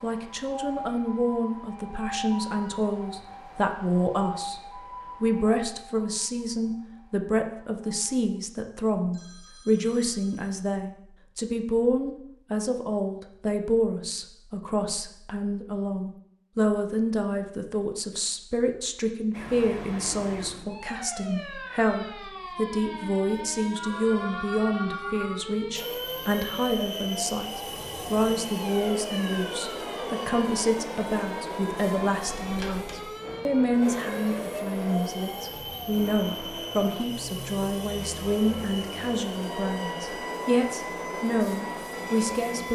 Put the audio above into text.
Like children unworn of the passions and toils that wore us, we breast for a season the breadth of the seas that throng, rejoicing as they, to be born as of old they bore us across and along. Lower than dive the thoughts of spirit-stricken fear in souls forecasting hell. The deep void seems to yawn beyond fear's reach, and higher than sight rise the walls and roofs that compass it about with everlasting light. Where men's hand the flames lit, we know, from heaps of dry waste wind and casual grounds. Yet, no, we scarce